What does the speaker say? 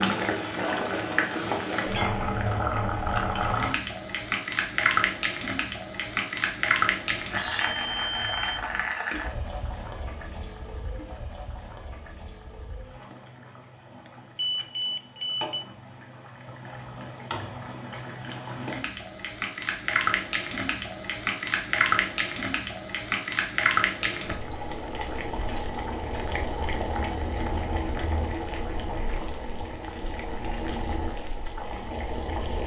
(no speech)